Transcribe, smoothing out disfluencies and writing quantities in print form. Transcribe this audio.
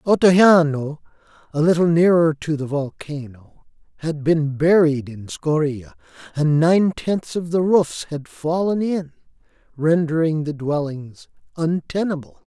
Ottaviano, a little nearer to the volcano, had been buried in scoria, and 9/10 of the roofs had fallen in, rendering the dwellings untenable.